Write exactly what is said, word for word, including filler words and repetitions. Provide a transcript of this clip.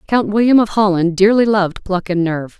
Count William of Holland dearly loved pluck and nerve.